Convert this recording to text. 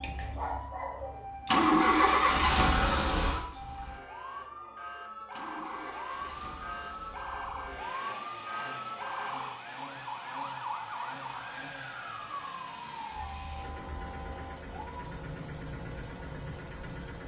(no speech)